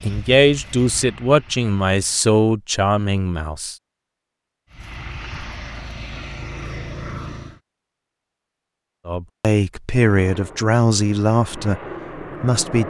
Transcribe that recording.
Engaged to sit watching my so charming mouse. A vague period of drowsy laughter must be